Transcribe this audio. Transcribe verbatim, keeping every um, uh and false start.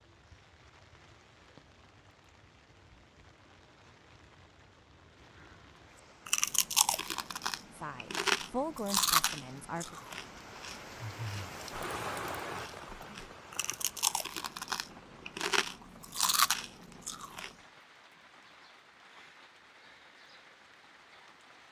Size. Full-grown specimens are...